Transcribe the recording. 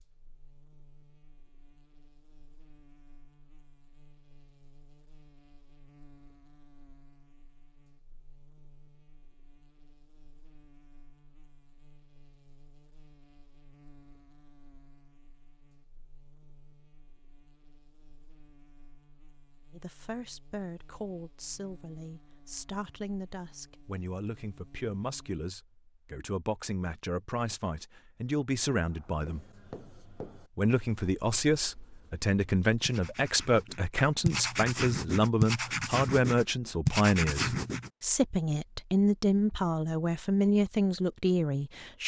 The first bird called silverly, startling the dusk. When you are looking for pure musculars, go to a boxing match or a prize fight, and you'll be surrounded by them. When looking for the osseous, attend a convention of expert accountants, bankers, lumbermen, hardware merchants, or pioneers. Sipping it in the dim parlour where familiar things looked eerie,